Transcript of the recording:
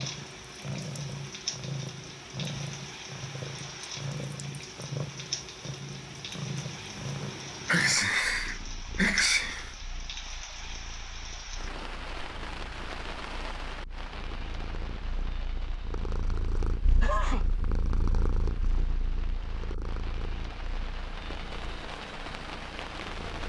(no speech)